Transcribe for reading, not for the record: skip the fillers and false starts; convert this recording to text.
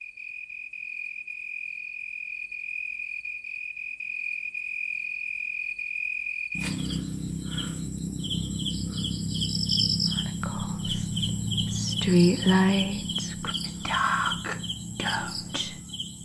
Street lights, dark, don't